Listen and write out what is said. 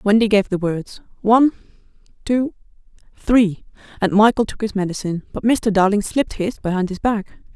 Wendy gave the words 1, 2, 3, and Michael took his medicine, but Mr. Darling slipped his behind his back.